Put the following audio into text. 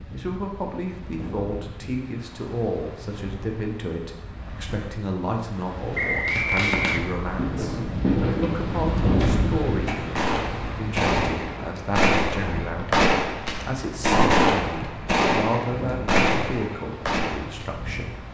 It will probably be thought tedious to all such as dip into it, expecting a light novel or companionable romance, and look upon each story in general as that of Jerry Mountain, as its sole aid, rather than as a vehicle for instruction.